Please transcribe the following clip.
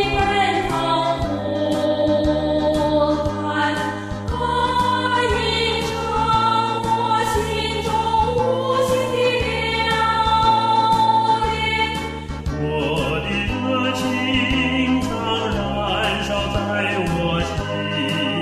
(no speech)